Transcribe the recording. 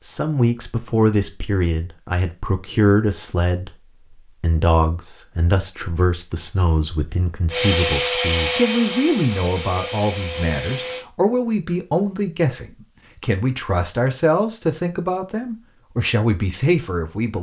Some weeks before this period I had procured a sled and dogs, and thus traversed the snows with inconceivable speed. Can we really know about all these matters, or will we be only guessing? Can we trust ourselves to think about them, or shall we be safer if we believe